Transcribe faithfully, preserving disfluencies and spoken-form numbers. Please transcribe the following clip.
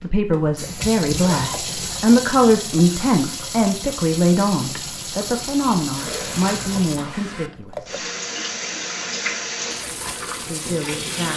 The paper was very black, and the colors intense and thickly laid on, that the phenomenon might be more conspicuous. The village